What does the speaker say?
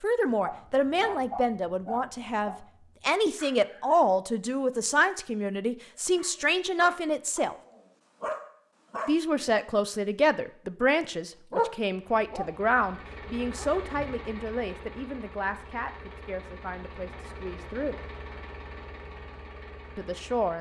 Furthermore, that a man like Benda would want to have anything at all to do with the science community seems strange enough in itself. These were set closely together, the branches, which came quite to the ground, being so tightly interlaced that even the glass cat could scarcely find a place to squeeze through. To the shore